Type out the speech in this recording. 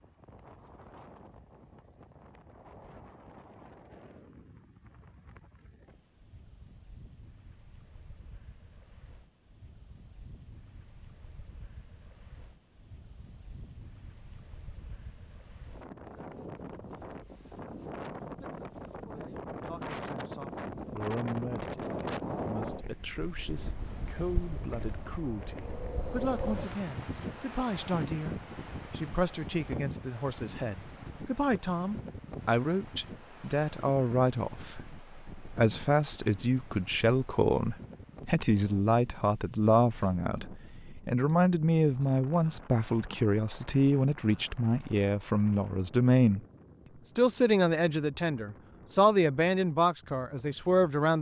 Dramatic, the most atrocious, cold-blooded cruelty. Good luck once again. Goodbye, Star dear. She pressed her cheek against the horse's head. Goodbye, Tom. I wrote that our write-off, as fast as you could shell corn. Hetty's light-hearted laugh rang out, and reminded me of my once baffled curiosity when it reached my ear from Laura's domain. Still sitting on the edge of the tender, saw the abandoned boxcar as they swerved around